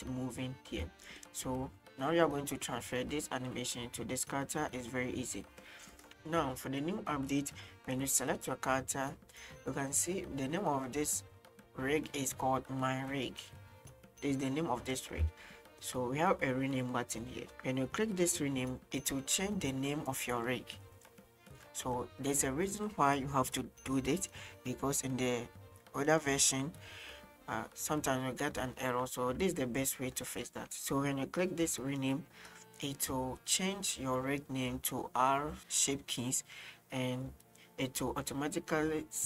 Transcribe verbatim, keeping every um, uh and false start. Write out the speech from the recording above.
moving here. So now you are going to transfer this animation to this character. Is very easy. Now for the new update, when you select your character, you can see the name of this rig is called My Rig. This is the name of this rig. So we have a rename button here. When you click this rename, it will change the name of your rig. So there's a reason why you have to do this, because in the other version uh, sometimes you get an error. So this is the best way to fix that. So when you click this rename, it will change your rig name to R Shape Keys, and it will automatically